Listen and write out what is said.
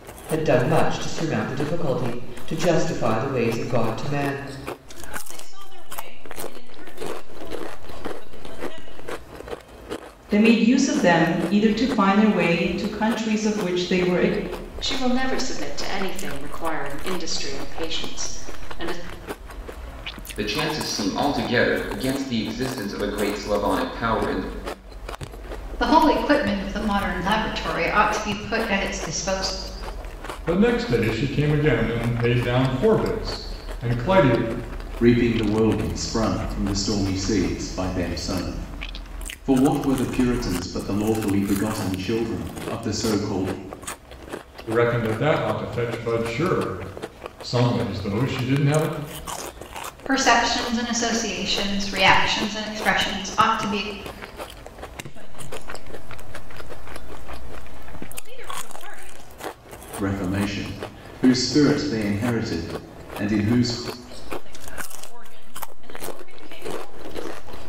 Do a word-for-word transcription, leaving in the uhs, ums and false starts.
had done much to surmount the difficulty, to justify the ways of God to man. They made use of them either to find their way into countries of which they were ignorant. She will never submit to anything requiring industry and patience. And the chances seem altogether against the existence of a great Slavonic power in them. The whole equipment of the modern laboratory ought to be put at its disposal. The next day she came again and paid down four bits, and Clytie, reaping the whirlwind sprung from the stormy seas by them sown. For what were the Puritans but the lawfully begotten children of the so-called? We reckoned that that ought to fetch Bud sure. Some ways, though, she didn't have it. Perceptions and associations, reactions and expressions ought to be... Reformation, whose spirit they inherited, and in whose